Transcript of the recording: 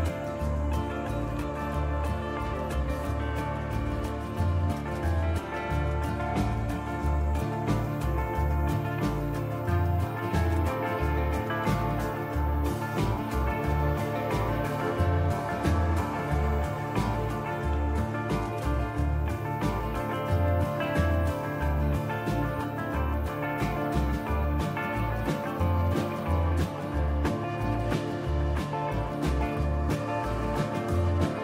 (no speech)